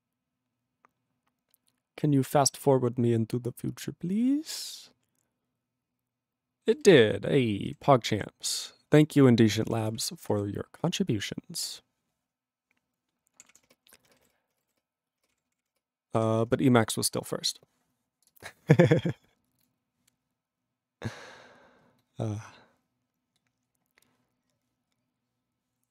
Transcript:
Can you fast forward me into the future, please? It did. Hey, PogChamps. Thank you, Indecent Labs, for your contributions. But Emacs was still first.